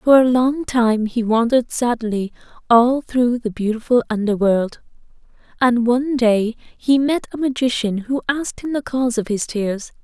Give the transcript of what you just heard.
For a long time he wandered sadly all through the beautiful underworld. And one day he met a magician who asked him the cause of his tears.